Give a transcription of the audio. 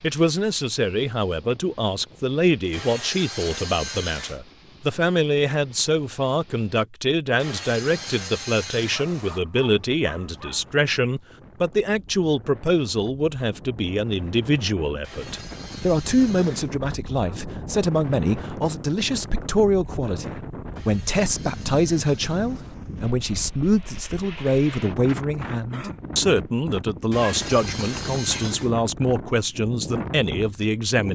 It was necessary, however, to ask the lady what she thought about the matter. The family had so far conducted and directed the flirtation with ability and discretion, but the actual proposal would have to be an individual effort. There are 2 moments of dramatic life, set among many, of delicious pictorial quality. When Tess baptizes her child, and when she smooths its little grave with a wavering hand. Certain that at the Last Judgment Constance will ask more questions than any of the examiners.